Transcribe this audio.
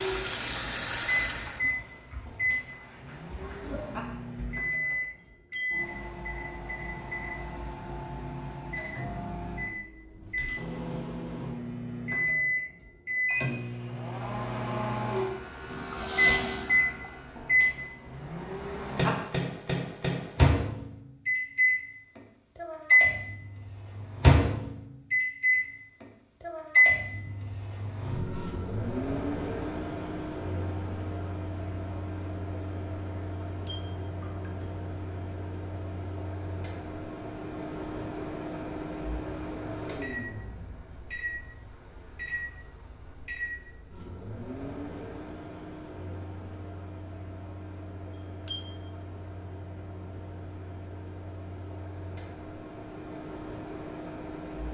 (no speech)